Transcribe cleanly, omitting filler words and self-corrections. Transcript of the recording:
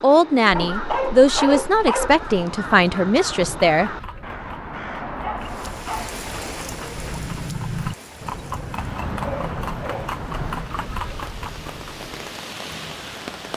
Old Nanny, though she was not expecting to find her mistress there,